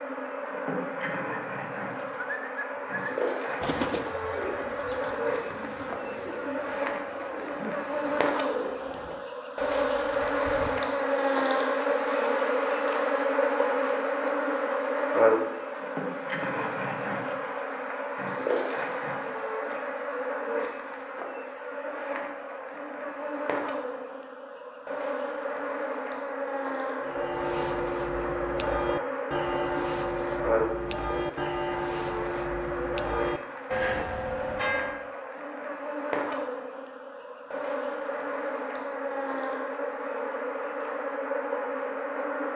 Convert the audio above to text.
Vas-y.